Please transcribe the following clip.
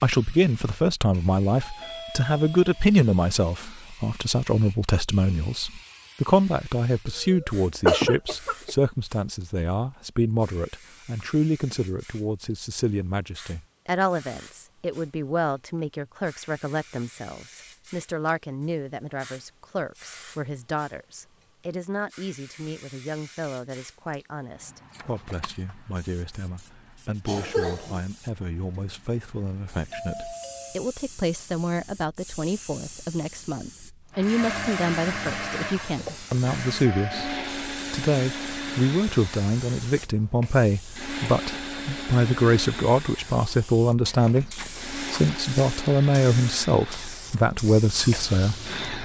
I shall begin, for the first time of my life, to have a good opinion of myself after such honourable testimonials. The conduct I have pursued towards these ships, circumstanced as they are, has been moderate, and truly considerate towards his Sicilian Majesty. At all events, it would be well to make your clerks recollect themselves. Mr. Larkin knew that Medraver's clerks were his daughters. It is not easy to meet with a young fellow that is quite honest. God bless you, my dearest Emma, and be assured I am ever your most faithful and affectionate. It will take place somewhere about the 24th of next month, and you must come down by the 1st if you can. On Mount Vesuvius. Today, we were to have dined on its victim, Pompeii, but, by the grace of God, which passeth all understanding, since Bartolomeo himself, that weather soothsayer,